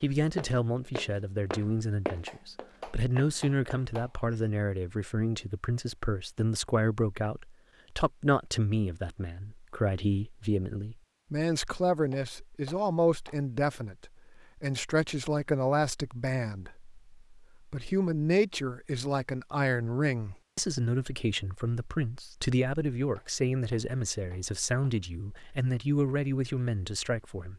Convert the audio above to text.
He began to tell Montfichet of their doings and adventures, but had no sooner come to that part of the narrative referring to the prince's purse than the squire broke out. "Talk not to me of that man," cried he, vehemently. "Man's cleverness is almost indefinite, and stretches like an elastic band. But human nature is like an iron ring." This is a notification from the prince to the abbot of York, saying that his emissaries have sounded you, and that you are ready with your men to strike for him.